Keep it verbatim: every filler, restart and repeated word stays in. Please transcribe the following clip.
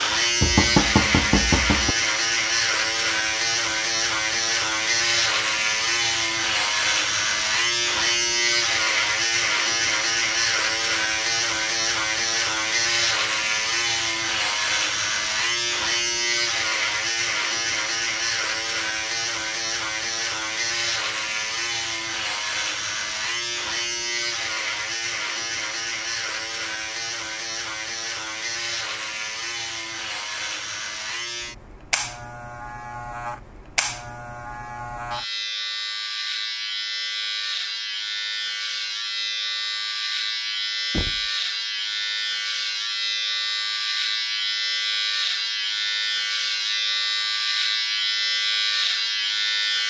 (no speech)